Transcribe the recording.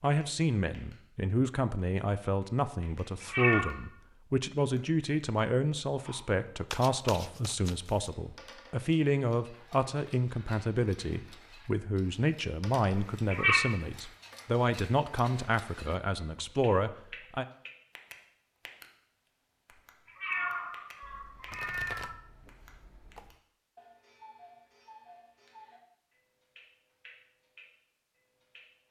I have seen men, in whose company I felt nothing but a thraldom, which it was a duty to my own self-respect to cast off as soon as possible, a feeling of utter incompatibility with whose nature mine could never assimilate. Though I did not come to Africa as an explorer,